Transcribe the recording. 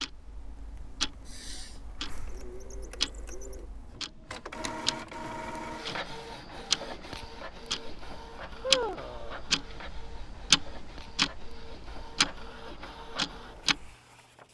(no speech)